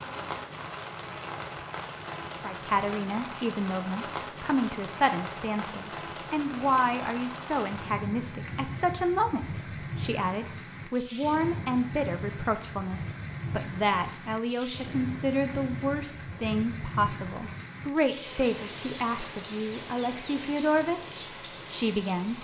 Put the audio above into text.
cried Caterina Ivanovna, coming to a sudden standstill. "And why are you so antagonistic at such a moment?" she added, with warm and bitter reproachfulness. But that Alyosha considered the worst thing possible. "Great favor to ask of you, Alexey Fyodorovitch," she began.